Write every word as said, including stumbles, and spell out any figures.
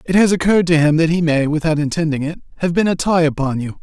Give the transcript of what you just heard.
It has occurred to him that he may, without intending it, have been a tie upon you.